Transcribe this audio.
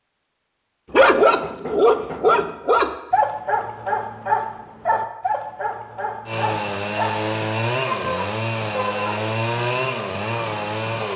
(no speech)